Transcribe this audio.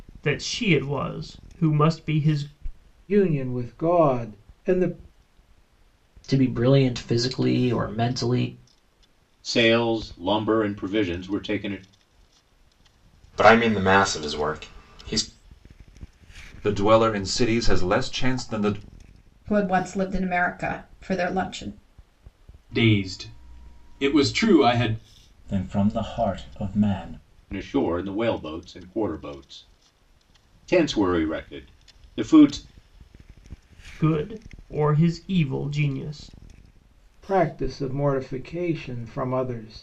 that she it was who must be his union with God, and to be brilliant physically or mentally. Sales, lumber, and provisions were taken. But I mean the mass of his work. The dweller in cities has less chance than the who had once lived in America for their luncheon. Dazed. It was true I had. Then from the heart of man. And ashore in the whaleboats and quarter boats. Tents were erected. The foods. Good, or his evil genius. Practice of mortification from others.